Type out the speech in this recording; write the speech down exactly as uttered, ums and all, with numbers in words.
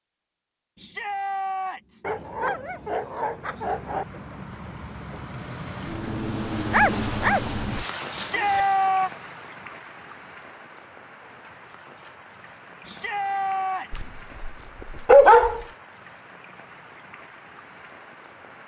Shit! Shit! Shit!